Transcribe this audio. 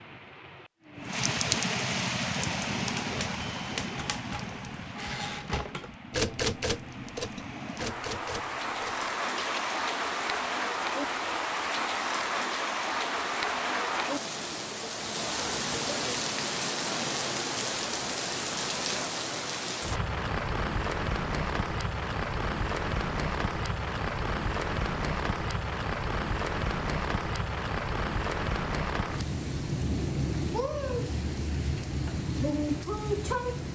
Boom, boom, boom, chunk.